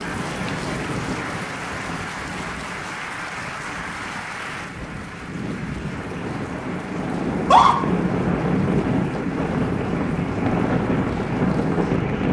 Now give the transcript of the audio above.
(no speech)